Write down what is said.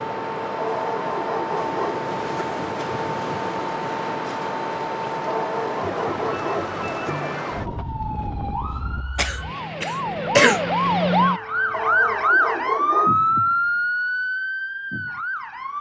(no speech)